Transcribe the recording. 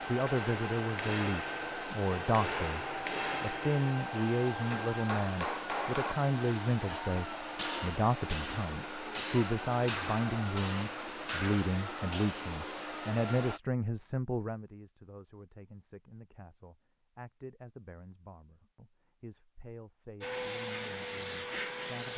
The other visitor was the leech, or doctor, a thin, reasoned little man with a kindly, wrinkled face and a gossiping tongue, who, besides binding wounds, bleeding, and leeching, and administering his simple remedies to those who were taken sick in the castle, acted as the Baron's barber. His pale face, lean and grim,